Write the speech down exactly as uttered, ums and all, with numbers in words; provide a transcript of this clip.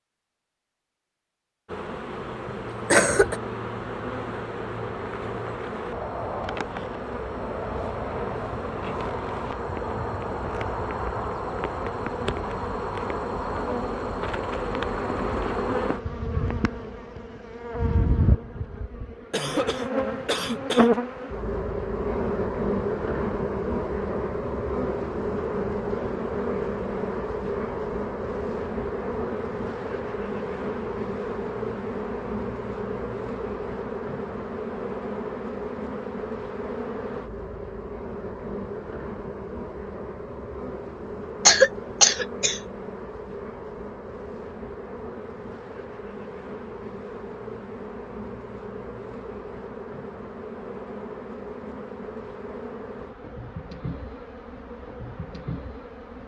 (no speech)